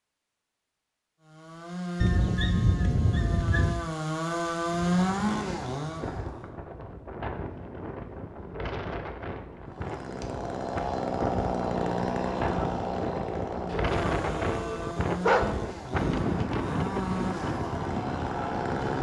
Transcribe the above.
(no speech)